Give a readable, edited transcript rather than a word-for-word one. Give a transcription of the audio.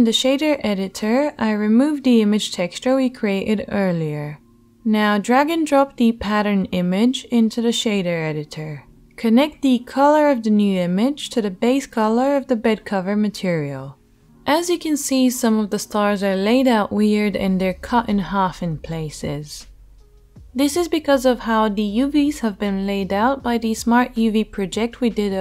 In the shader editor, I removed the image texture we created earlier. Now drag and drop the pattern image into the shader editor. Connect the color of the new image to the base color of the bed cover material. As you can see, some of the stars are laid out weird and they're cut in half in places. This is because of how the UVs have been laid out by the Smart UV project we did